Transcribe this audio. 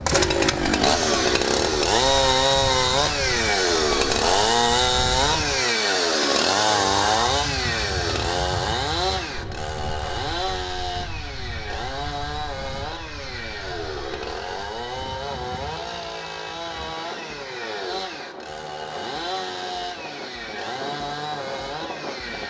(no speech)